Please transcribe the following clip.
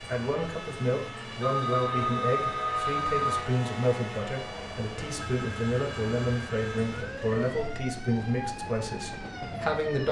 Add 1 cup of milk, 1 well-beaten egg, 3 tablespoons of melted butter, and a teaspoon of vanilla or lemon flavouring, or a level teaspoon of mixed spices. Having the